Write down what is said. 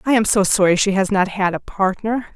I am so sorry she has not had a partner.